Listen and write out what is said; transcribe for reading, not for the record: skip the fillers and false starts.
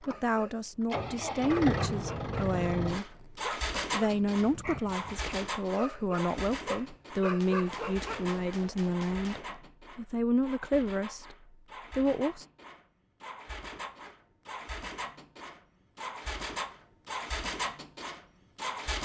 But thou dost not disdain riches, O Ione. They know not what life is capable of who are not wealthy. There were many beautiful maidens in the land, but they were not the cleverest. They were also